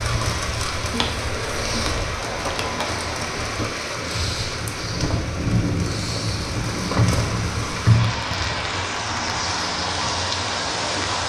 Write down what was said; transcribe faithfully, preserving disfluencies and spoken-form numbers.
(no speech)